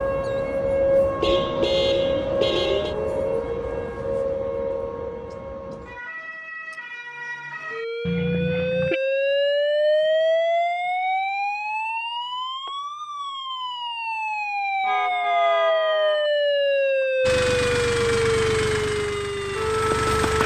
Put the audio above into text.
(no speech)